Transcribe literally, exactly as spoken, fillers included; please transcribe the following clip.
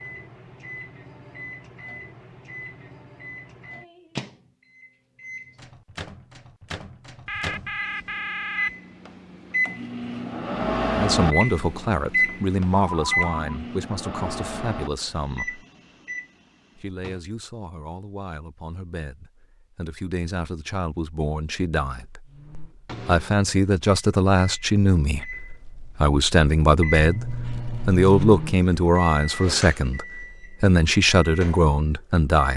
And some wonderful claret, really marvellous wine, which must have cost a fabulous sum. She lay as you saw her all the while upon her bed, and a few days after the child was born, she died. I fancy that just at the last she knew me. I was standing by the bed, and the old look came into her eyes for a second, and then she shuddered and groaned and died.